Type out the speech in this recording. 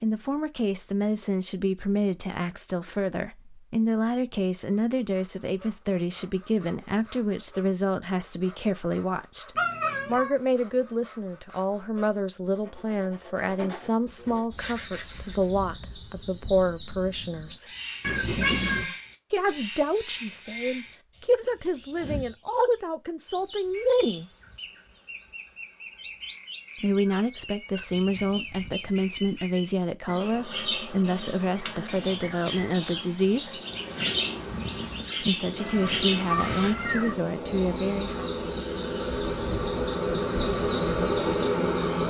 In the former case, the medicine should be permitted to act still further. In the latter case, another dose of Apis 30 should be given, after which the result has to be carefully watched. Margaret made a good listener to all her mother's little plans for adding some small comforts to the lot of the poorer parishioners. He has doubts, she said, and gives up his living, and all without consulting me. May we not expect the same result at the commencement of Asiatic cholera, and thus arrest the further development of the disease? In such a case, we have at once to resort to a very